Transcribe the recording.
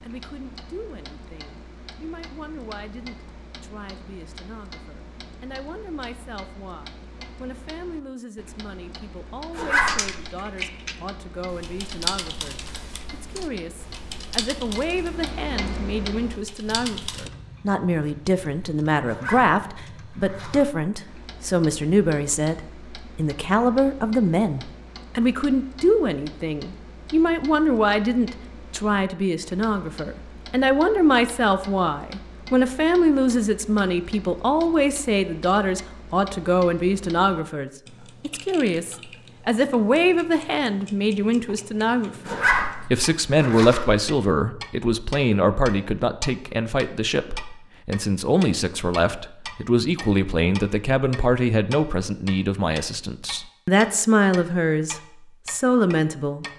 and we couldn't do anything. You might wonder why I didn't try to be a stenographer. And I wonder myself why. When a family loses its money, people always say the daughters ought to go and be stenographers. It's curious, as if a wave of the hand made you into a stenographer. Not merely different in the matter of graft, but different, so Mr. Newberry said, in the caliber of the men. And we couldn't do anything. You might wonder why I didn't try to be a stenographer. And I wonder myself why. When a family loses its money, people always say the daughters ought to go and be stenographers. It's curious, as if a wave of the hand made you into a stenographer. If 6 men were left by Silver, it was plain our party could not take and fight the ship. And since only 6 were left, it was equally plain that the cabin party had no present need of my assistance. That smile of hers, so lamentable,